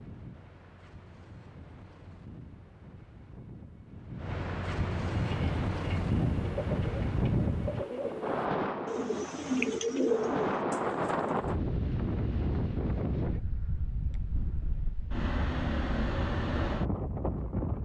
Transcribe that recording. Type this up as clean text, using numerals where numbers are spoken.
(no speech)